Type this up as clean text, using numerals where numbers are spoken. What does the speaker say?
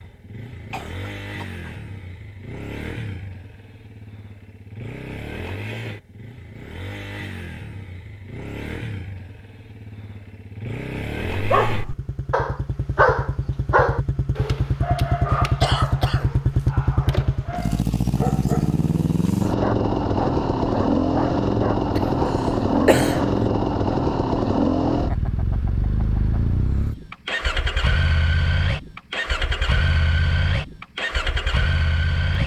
(no speech)